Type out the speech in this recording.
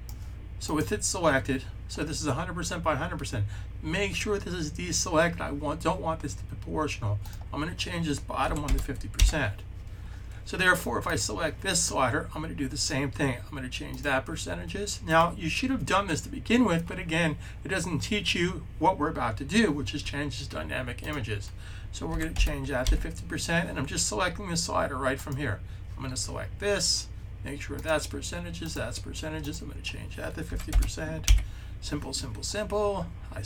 So with it selected, so this is 100% by 100%. Make sure this is deselected. I don't want this to be proportional. I'm going to change this bottom one to 50%. So therefore, if I select this slider, I'm going to do the same thing. I'm going to change that percentages. Now, you should have done this to begin with, but again, it doesn't teach you what we're about to do, which is change these dynamic images. So we're going to change that to 50%, and I'm just selecting the slider right from here. I'm going to select this, make sure that's percentages, I'm going to change that to 50%. Simple, simple, simple.